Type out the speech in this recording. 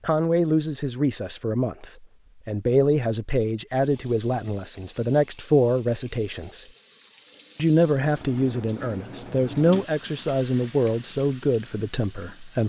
Conway loses his recess for a month, and Bailey has a page added to his Latin lessons for the next 4 recitations. You never have to use it in earnest. There's no exercise in the world so good for the temper. And